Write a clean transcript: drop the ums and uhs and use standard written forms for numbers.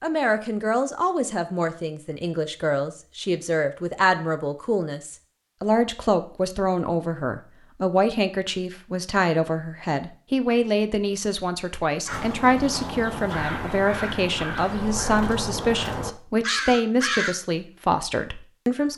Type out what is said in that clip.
"American girls always have more things than English girls," she observed with admirable coolness. A large cloak was thrown over her. A white handkerchief was tied over her head. He waylaid the nieces once or twice and tried to secure from them a verification of his somber suspicions, which they mischievously fostered. From